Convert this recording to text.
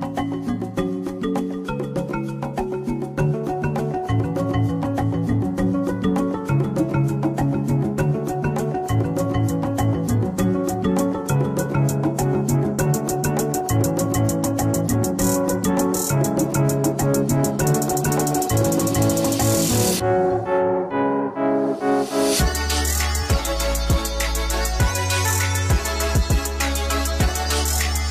(no speech)